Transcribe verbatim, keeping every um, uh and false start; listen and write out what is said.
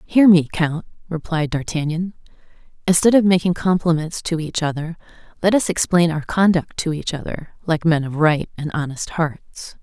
"Hear me, Count," replied D'Artagnan. "Instead of making compliments to each other, let us explain our conduct to each other, like men of right and honest hearts."